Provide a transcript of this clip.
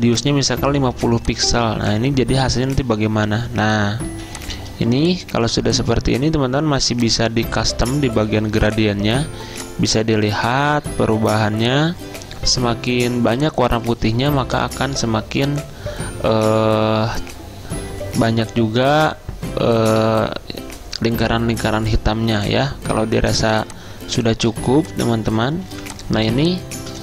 radiusnya misalkan 50 pixel. Nah, ini jadi hasilnya nanti bagaimana. Nah, ini kalau sudah seperti ini teman-teman masih bisa di custom di bagian gradiennya. Bisa dilihat perubahannya. Semakin banyak warna putihnya maka akan semakin banyak juga lingkaran-lingkaran hitamnya ya. Kalau dirasa sudah cukup teman-teman. Nah, ini